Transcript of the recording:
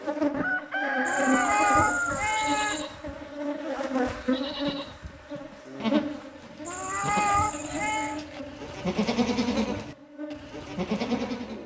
(no speech)